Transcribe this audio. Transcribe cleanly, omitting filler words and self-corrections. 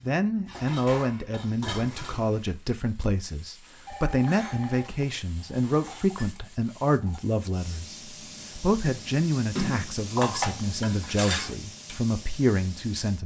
Then M.O. and Edmund went to college at different places, but they met in vacations and wrote frequent and ardent love letters. Both had genuine attacks of love sickness and of jealousy, from appearing too sentimental.